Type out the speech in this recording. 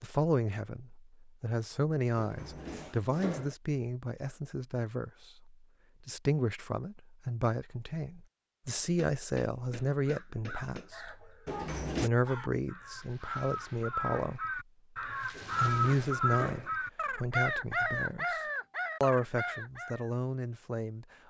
The following heaven, that has so many eyes, divides this being by essences diverse, distinguished from it, and by it contained. The sea I sail has never yet been passed. Minerva breathes, and pilots me Apollo, and Muses 9 point out to me the bears. All our affections, that alone inflamed